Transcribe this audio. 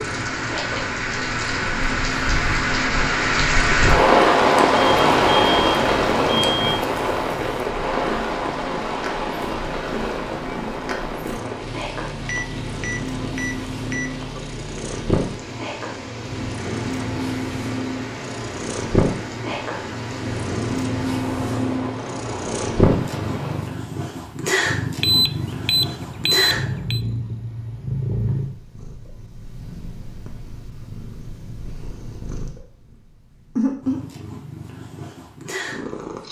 (no speech)